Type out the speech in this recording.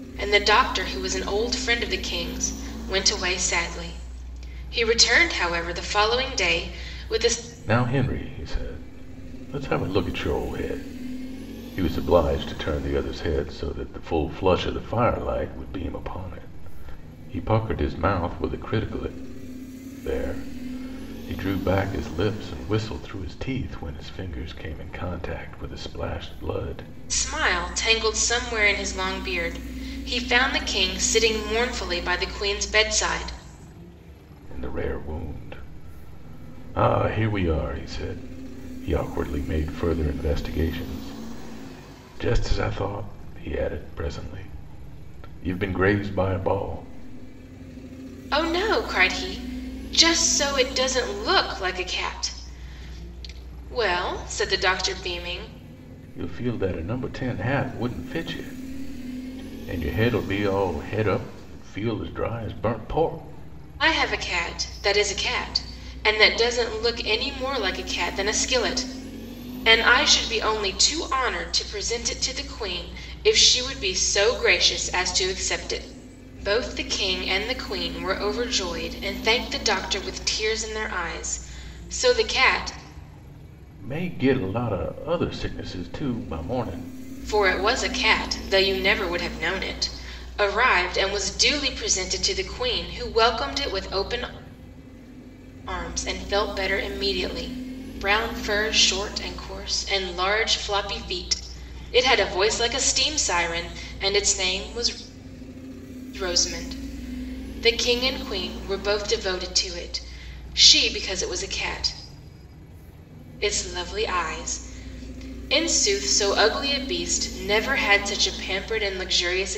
And the doctor, who was an old friend of the king's, went away sadly. He returned, however, the following day with a... "Now, Henry," he said, "let's have a look at your old head." He was obliged to turn the other's head so that the full flush of the firelight would beam upon it. He puckered his mouth with a critical there. He drew back his lips and whistled through his teeth when his fingers came in contact with the splashed blood. Smile tangled somewhere in his long beard. He found the king sitting mournfully by the queen's bedside. "And the rare wound. Ah, here we are," he said. He awkwardly made further investigations. "Just as I thought," he added presently. "You've been grazed by a ball." "Oh no," cried he, "just so it doesn't look like a cat." "Well," said the doctor, beaming, "you'll feel that a number 10 hat wouldn't fit you. And your head'll be all head up and feel as dry as burnt pork." "I have a cat that is a cat, and that doesn't look any more like a cat than a skillet. And I should be only too honored to present it to the queen if she would be so gracious as to accept it." Both the king and the queen were overjoyed and thanked the doctor with tears in their eyes. So the cat may get a lot of other sicknesses too by morning, for it was a cat, though you never would have known it, arrived and was duly presented to the queen, who welcomed it with open arms and felt better immediately. Brown fur, short and coarse, and large floppy feet. It had a voice like a steam siren, and its name was Rosamond. The king and queen were both devoted to it, she because it was a cat, its lovely eyes. In sooth, so ugly a beast never had such a pampered and luxurious